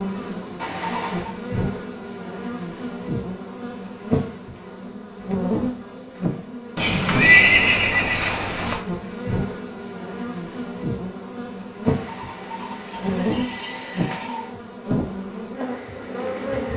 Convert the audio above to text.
(no speech)